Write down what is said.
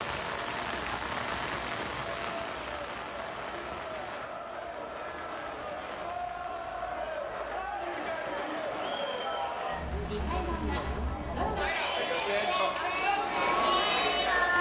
(no speech)